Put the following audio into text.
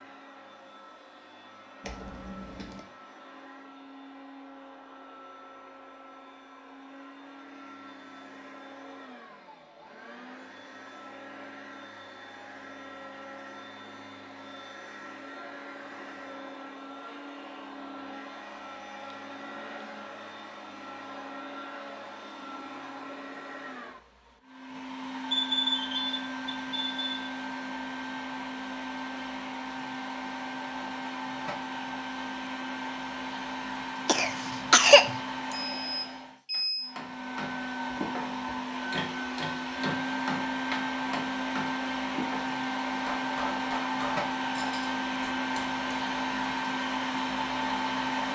(no speech)